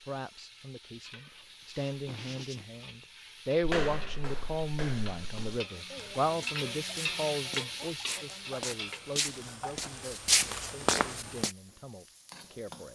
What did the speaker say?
perhaps from the casement, standing hand in hand. They were watching the calm moonlight on the river, while from the distant halls the boisterous revelry floated in broken verse, faintly dim and tumult, care for it.